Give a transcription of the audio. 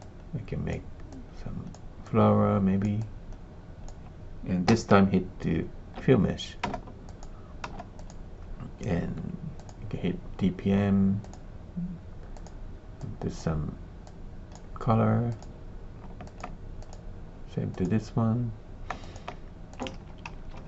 We can make some flower maybe, and this time hit the fill mesh, and you can hit DPM, do some color, same to this one,